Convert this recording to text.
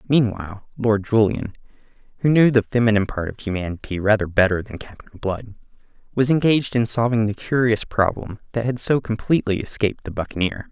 Meanwhile, Lord Julian, who knew the feminine part of humanity rather better than Captain Blood, was engaged in solving the curious problem that had so completely escaped the Buccaneer.